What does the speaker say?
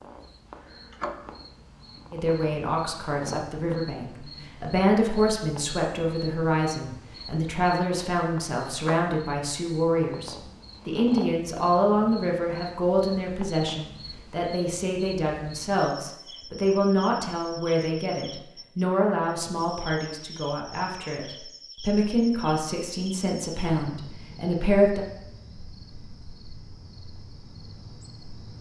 Made their way in ox carts up the riverbank. A band of horsemen swept over the horizon, and the travelers found themselves surrounded by Sioux warriors. The Indians all along the river have gold in their possession that they say they dug themselves, but they will not tell where they get it, nor allow small parties to go up after it. Pemmican costs 16 cents a pound, and a pair of